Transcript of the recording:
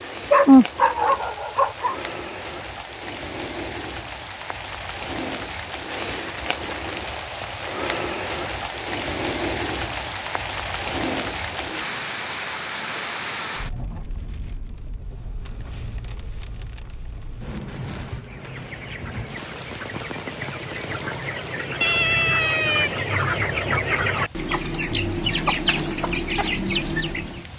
Mm.